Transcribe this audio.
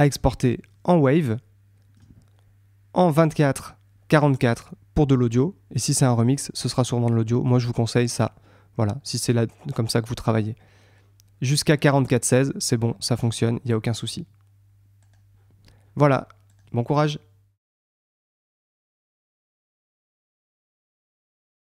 à exporter en WAV, en 24-44 pour de l'audio, et si c'est un remix, ce sera sûrement de l'audio. Moi, je vous conseille ça, voilà, si c'est là comme ça que vous travaillez. Jusqu'à 44-16, c'est bon, ça fonctionne, il n'y a aucun souci. Voilà, bon courage!